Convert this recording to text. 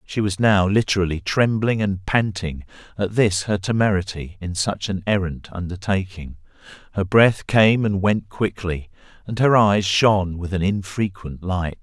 She was now literally trembling and panting at this her temerity in such an errant undertaking. Her breath came and went quickly, and her eyes shone with an infrequent light.